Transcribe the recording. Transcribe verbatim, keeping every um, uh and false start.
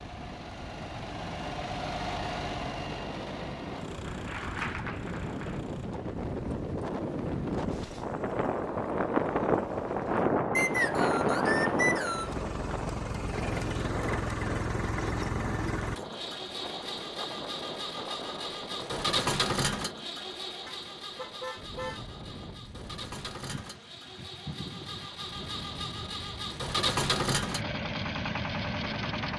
(no speech)